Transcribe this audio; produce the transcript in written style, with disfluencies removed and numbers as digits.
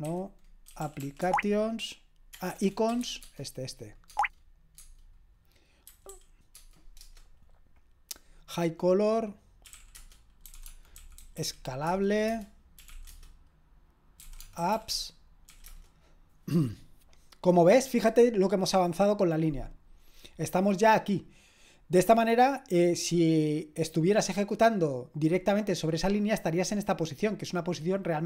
No, applications, icons, high color, escalable, apps. Como ves, fíjate lo que hemos avanzado con la línea. Estamos ya aquí. De esta manera, si estuvieras ejecutando directamente sobre esa línea, estarías en esta posición, que es una posición realmente